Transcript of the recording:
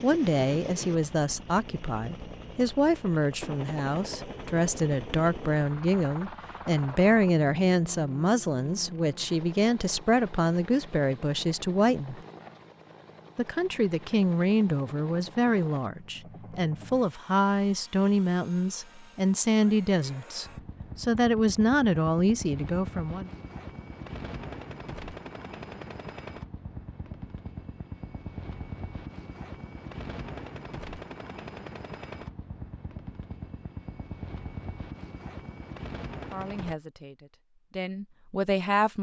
One day, as he was thus occupied, his wife emerged from the house, dressed in a dark brown gingham, and bearing in her hand some muslins, which she began to spread upon the gooseberry bushes to whiten. The country the king reigned over was very large, and full of high, stony mountains and sandy deserts, so that it was not at all easy to go from one. Carling hesitated. Then, with a half